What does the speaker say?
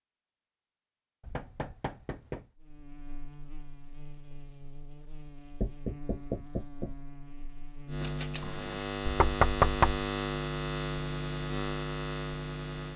(no speech)